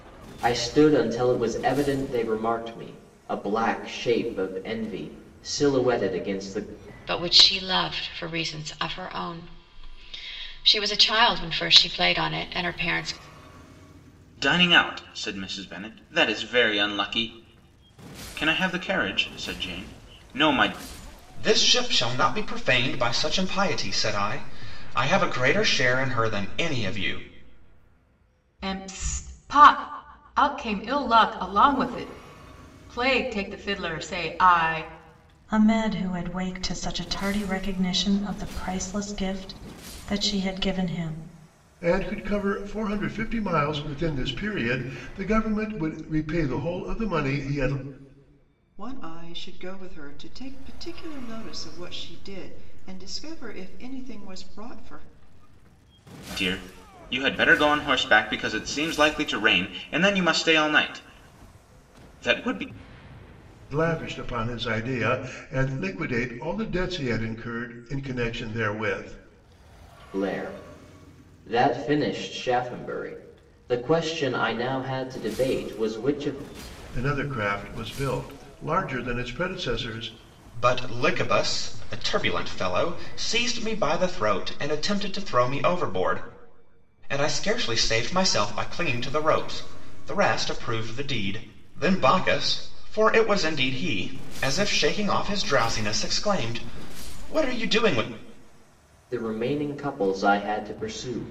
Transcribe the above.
I stood until it was evident they remarked me, a black shape of envy, silhouetted against the... but which she loved for reasons of her own. She was a child when first she played on it, and her parents... "Dining out," said Mrs. Bennet. "That is very unlucky." "Can I have the carriage?" said Jane. "No, my..." "This ship shall not be profaned by such impiety," said I. "I have a greater share in her than any of you." And psst, pop! Out came ill luck along with it. Plague take the fiddler, say I. Ahmed, who had waked to such a tardy recognition of the priceless gift that she had given him, and could cover 450 miles within this period, the government would repay the whole of the money he had... One Eye should go with her to take particular notice of what she did and discover if anything was brought for her. "Dear, you had better go on horseback because it seems likely to rain, and then you must stay all night." "That would be..." lavished upon his idea and liquidate all the debts he had incurred in connection therewith. Blair. That finished Shaphambury. The question I now had to debate was which of... Another craft was built, larger than its predecessors. But Lycabas, a turbulent fellow, seized me by the throat and attempted to throw me overboard, and I scarcely saved myself by clinging to the ropes. The rest approved the deed. Then Bacchus, for it was indeed he, as if shaking off his drowsiness, exclaimed, "What are you doing with..." The remaining couples I had to pursue,